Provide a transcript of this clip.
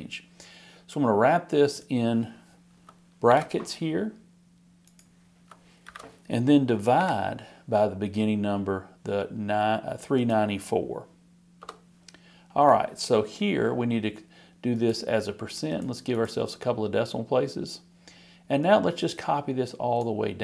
So I'm going to wrap this in brackets here and then divide by the beginning number, the 394. All right, so here we need to do this as a percent. Let's give ourselves a couple of decimal places. And now let's just copy this all the way down.